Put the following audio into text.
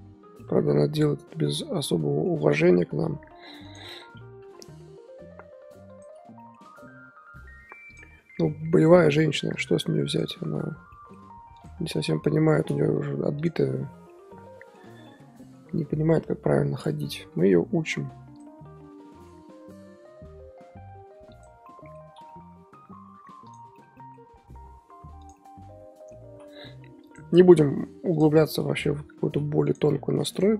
Правда, она делает это без особого уважения к нам. Ну, боевая женщина, что с нее взять? Она не совсем понимает, у нее уже отбитая, не понимает, как правильно ходить. Мы ее учим. Не будем углубляться вообще в какую-то более тонкую настройку.